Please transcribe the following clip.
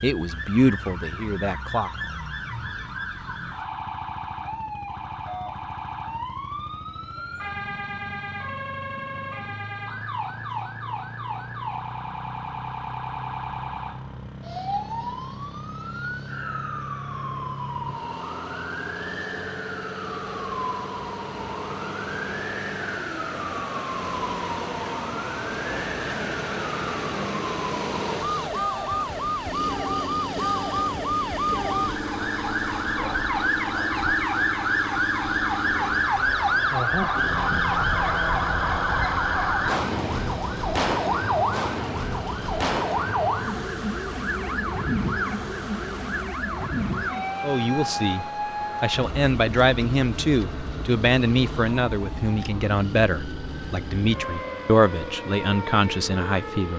It was beautiful to hear that clock. Oh, you will see. I shall end by driving him, too, to abandon me for another with whom he can get on better, like Dmitri Fedorovitch lay unconscious in a high fever.